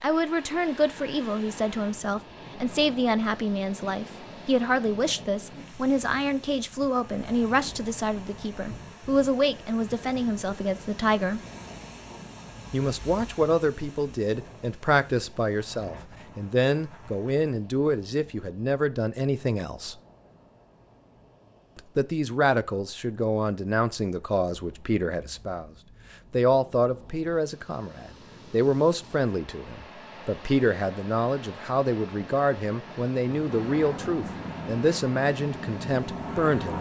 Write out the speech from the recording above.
"I would return good for evil," he said to himself, "and save the unhappy man's life." He had hardly wished this, when his iron cage flew open, and he rushed to the side of the keeper, who was awake and was defending himself against the tiger. "You must watch what other people did, and practice by yourself, and then go in and do it as if you had never done anything else." That these radicals should go on denouncing the cause which Peter had espoused. They all thought of Peter as a comrade. They were most friendly to him. But Peter had the knowledge of how they would regard him when they knew the real truth, and this imagined contempt burned him